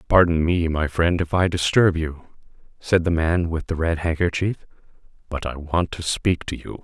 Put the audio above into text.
"Pardon me, my friend, if I disturb you," said the man with the red handkerchief, "but I want to speak to you."